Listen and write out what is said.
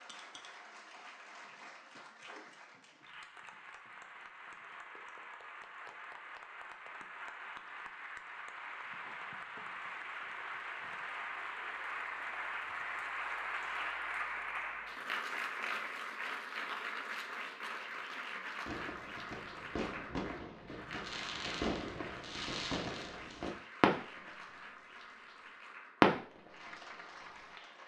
(no speech)